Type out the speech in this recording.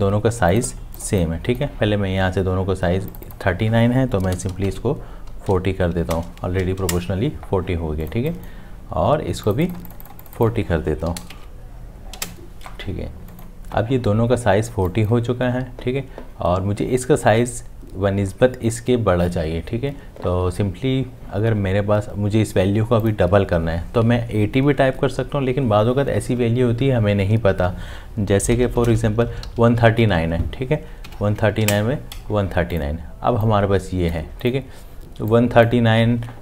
दोनों का size same है, ठीक है। पहले मैं यहाँ से दोनों का साइज़ 39 है तो मैं सिंपली इसको 40 कर देता हूँ, ऑलरेडी प्रोपोर्शनली 40 हो गया, ठीक है। और इसको भी 40 कर देता हूँ, ठीक है। अब ये दोनों का साइज़ 40 हो चुका है, ठीक है। और मुझे इसका साइज़ बनिस्बत इसके बड़ा चाहिए, ठीक है। तो सिंपली अगर मेरे पास मुझे इस वैल्यू को अभी डबल करना है तो मैं 80 भी टाइप कर सकता हूँ, लेकिन बाद वक़्त ऐसी वैल्यू होती है हमें नहीं पता, जैसे कि फॉर एग्जांपल 139 है, ठीक है। 139 में 139 अब हमारे पास ये है, ठीक है। 139